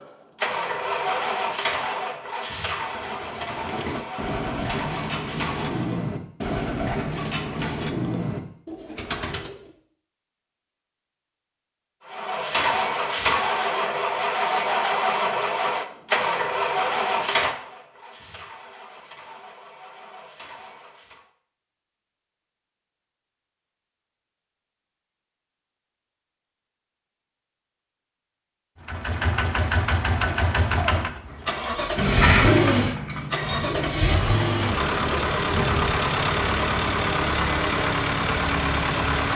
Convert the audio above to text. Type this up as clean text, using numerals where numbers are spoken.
(no speech)